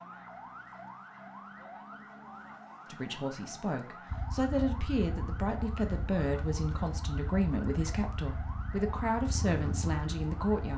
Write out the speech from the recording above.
To which Horsey spoke, so that it appeared that the brightly feathered bird was in constant agreement with his captor, with a crowd of servants lounging in the courtyard.